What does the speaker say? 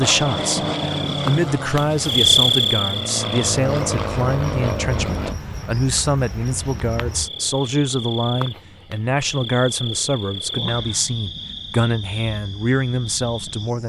the shots. Amid the cries of the assaulted guards, the assailants had climbed the entrenchment, on whose summit municipal guards, soldiers of the line, and National Guards from the suburbs could now be seen, gun in hand, rearing themselves to more than